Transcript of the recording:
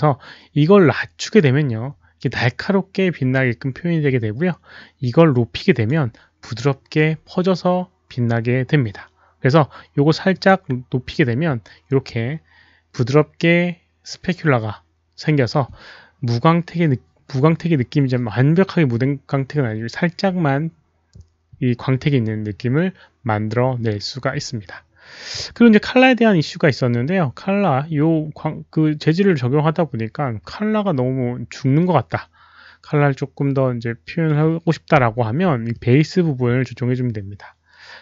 이걸 낮추게 되면요, 이게 날카롭게 빛나게끔 표현이 되게 되고요. 이걸 높이게 되면 부드럽게 퍼져서 빛나게 됩니다. 그래서 요거 살짝 높이게 되면 이렇게 부드럽게 스페‌큘라가 생겨서 무광택의 느낌이 좀 완벽하게 무광택은 아니고 살짝만 이 광택이 있는 느낌을 만들어낼 수가 있습니다. 그리고 이제 컬러에 대한 이슈가 있었는데요. 컬러, 그 재질을 적용하다 보니까 컬러가 너무 죽는 것 같다. 컬러를 조금 더 이제 표현하고 싶다라고 하면 이 베이스 부분을 조정해 주면 됩니다.